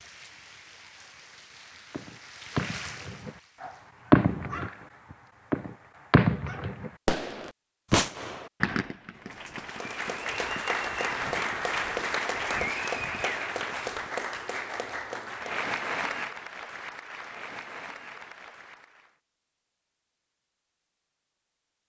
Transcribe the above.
(no speech)